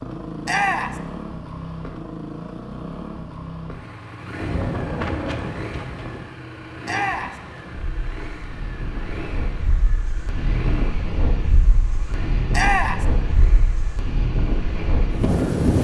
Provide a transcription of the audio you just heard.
(no speech)